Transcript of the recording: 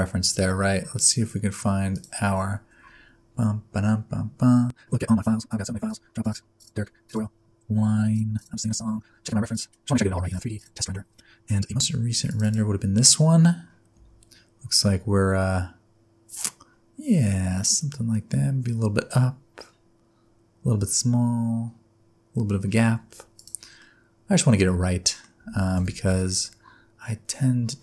reference there, right? Let's see if we can find our look at all my files. I've got so many files. Dropbox, Dirk, tutorial, wine. I'm singing a song. Check my reference. Just want to check it all right now. 3D test render. And the most recent render would have been this one. Looks like we're yeah, something like that. Maybe a little bit up, a little bit small, a little bit of a gap. I just want to get it right because I tend